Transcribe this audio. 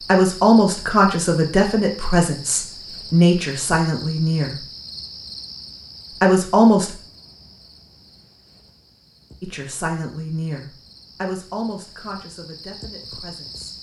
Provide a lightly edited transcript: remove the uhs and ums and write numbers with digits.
I was almost conscious of a definite presence, nature silently near. Nature silently near. I was almost conscious of a definite presence.